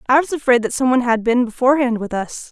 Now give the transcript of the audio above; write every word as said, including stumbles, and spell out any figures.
I was afraid that someone had been beforehand with us.